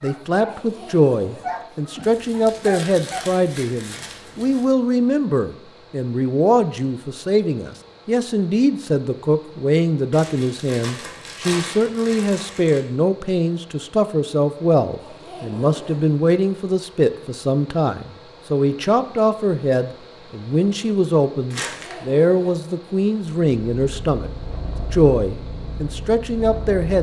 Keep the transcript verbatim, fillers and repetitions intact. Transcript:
They flapped with joy, and stretching up their heads cried to him, "We will remember and reward you for saving us." "Yes, indeed," said the cook, weighing the duck in his hand. "She certainly has spared no pains to stuff herself well, and must have been waiting for the spit for some time." So he chopped off her head, and when she was opened, there was the queen's ring in her stomach. Joy, and stretching up their heads